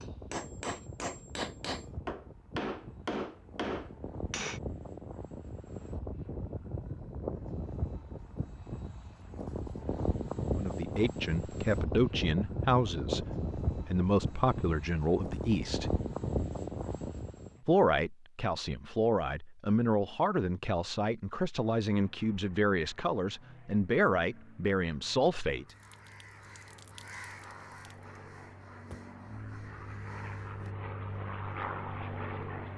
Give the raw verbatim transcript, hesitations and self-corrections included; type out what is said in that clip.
One of the ancient Cappadocian houses, and the most popular general of the East. Fluorite, calcium fluoride, a mineral harder than calcite and crystallizing in cubes of various colors, and barite, barium sulfate.